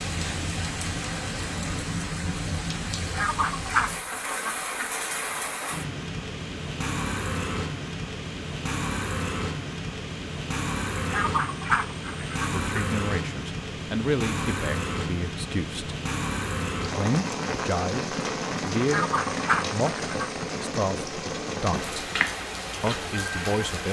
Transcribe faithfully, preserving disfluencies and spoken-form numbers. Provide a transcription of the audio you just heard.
And really, he begged to be excused. Cling, jive, veer, mock, scarf, dance. Hot is the voice of